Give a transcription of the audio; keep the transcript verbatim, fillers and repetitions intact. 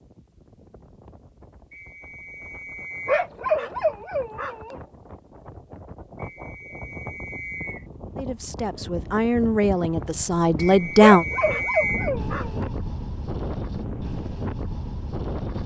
flight of steps with iron railing at the side led down.